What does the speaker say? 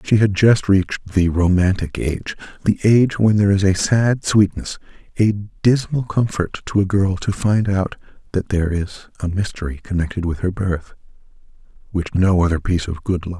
She had just reached the romantic age, the age when there is a sad sweetness, a dismal comfort to a girl to find out that there is a mystery connected with her birth, which no other piece of good luck